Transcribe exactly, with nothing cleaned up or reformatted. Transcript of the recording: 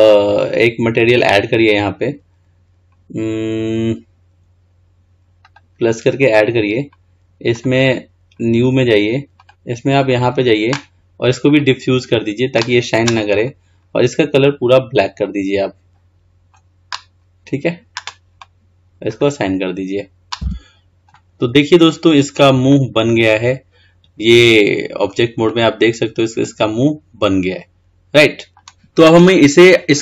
एक material add करिए यहाँ पे, प्लस करके ऐड करिए, इसमें न्यू में जाइए, इसमें आप यहाँ पे जाइए और इसको भी डिफ्यूज कर दीजिए ताकि ये शाइन ना करे, और इसका कलर पूरा ब्लैक कर दीजिए आप, ठीक है, इसको असाइन कर दीजिए। तो देखिए दोस्तों इसका मुंह बन गया है, ये ऑब्जेक्ट मोड में आप देख सकते हो इसका मुंह बन गया है, राइट। तो अब हमें इसे इस